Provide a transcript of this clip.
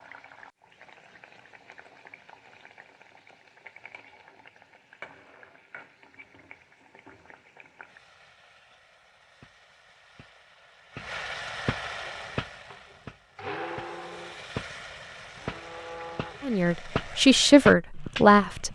She shivered, laughed,